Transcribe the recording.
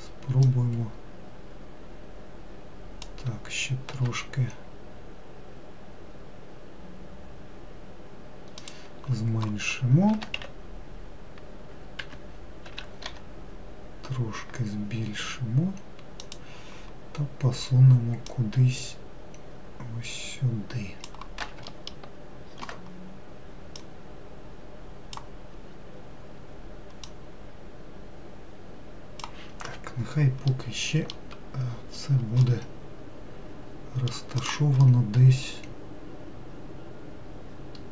Спробуємо. Так, ще трошки зменшимо. Трошки збільшимо та посунемо кудись ось сюди. Так, нехай поки ще це буде розташовано десь